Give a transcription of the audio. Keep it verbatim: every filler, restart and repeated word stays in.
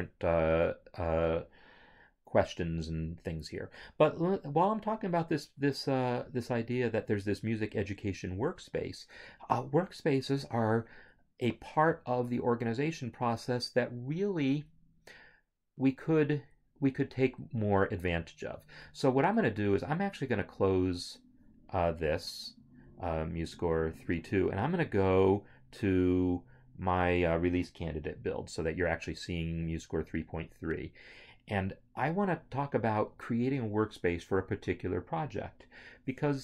uh, uh, questions and things here. But while I'm talking about this this uh, this idea that there's this music education workspace, uh, workspaces are a part of the organization process that really we could we could take more advantage of. So what I'm going to do is I'm actually going to close uh, this uh, MuseScore three point two, and I'm going to go to my uh, release candidate build so that you're actually seeing MuseScore three point three. And I want to talk about creating a workspace for a particular project, because